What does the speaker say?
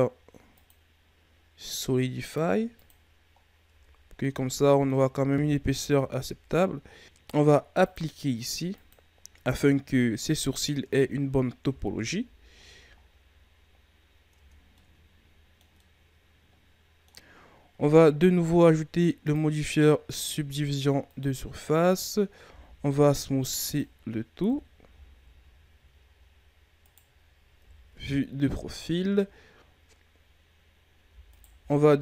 Solidify. Okay, comme ça, on aura quand même une épaisseur acceptable. On va appliquer ici afin que ces sourcils aient une bonne topologie. On va de nouveau ajouter le modifieur subdivision de surface. On va smoother le tout. Vue de profil. On va